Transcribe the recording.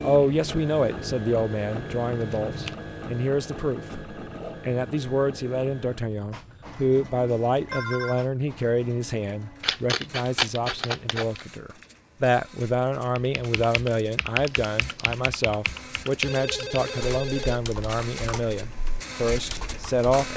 "Oh, yes, we know it," said the old man, drawing the bolts, "and here is the proof." And at these words he let in D'Artagnan, who, by the light of the lantern he carried in his hand, recognized his obstinate interlocutor. "That, without an army and without a million, I have done, I myself, what your majesty thought could alone be done with an army and a million. First, set off